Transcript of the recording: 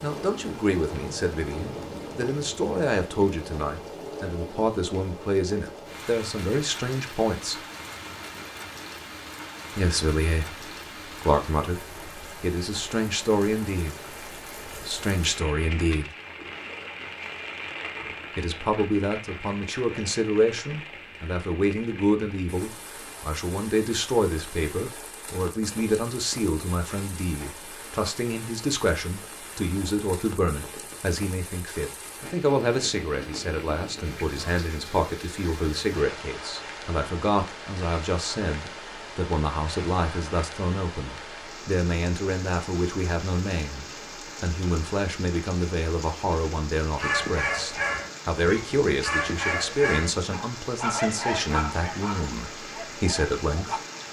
Now, don't you agree with me, said Vivian, that in the story I have told you tonight, and in the part this woman plays in it, there are some very strange points? Yes, Villiers, Clark muttered. It is a strange story indeed. A strange story indeed. It is probably that, upon mature consideration, and after weighing the good and evil, I shall one day destroy this paper, or at least leave it unsealed to my friend D, trusting in his discretion to use it or to burn it, as he may think fit. I think I will have a cigarette, he said at last, and put his hand in his pocket to feel for the cigarette case. And I forgot, as I have just said, that when the house of life is thus thrown open, there may enter in that for which we have no name, and human flesh may become the veil of a horror one dare not express. How very curious that you should experience such an unpleasant sensation in that room, he said at length.